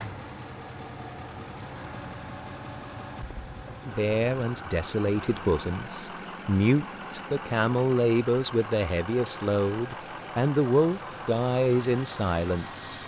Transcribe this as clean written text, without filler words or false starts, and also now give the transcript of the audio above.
Bare and desolated bosoms, mute the camel labors with the heaviest load, and the wolf dies in silence